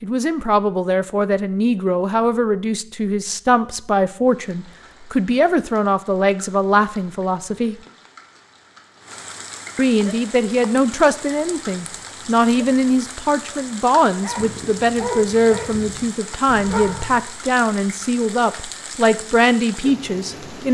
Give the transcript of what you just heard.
It was improbable, therefore, that a negro, however reduced to his stumps by fortune, could be ever thrown off the legs of a laughing philosophy. Indeed, that he had no trust in anything, not even in his parchment bonds, which the better preserved from the tooth of time he had packed down and sealed up, like brandy peaches, in